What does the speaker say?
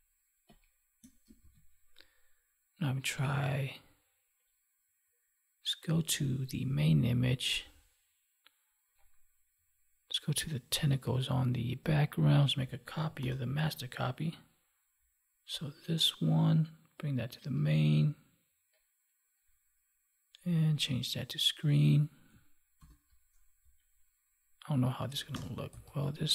Now we try, let's go to the main image. Let's go to the tentacles on the background. Let's make a copy of the master copy. So this one, bring that to the main. And change that to screen. I don't know how this is going to look. Well, this